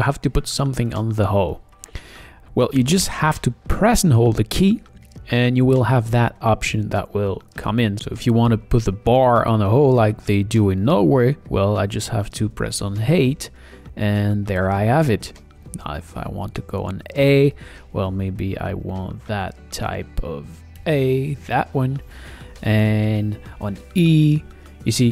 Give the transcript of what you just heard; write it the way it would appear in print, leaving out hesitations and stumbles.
have to put something on the hole. Well, you just have to press and hold the key, and you will have that option that will come in. So if you want to put the bar on a hole like they do in Norway, well, I just have to press on 8, and there I have it. Now, if I want to go on A, well, maybe I want that type of A, that one. And on E, you see,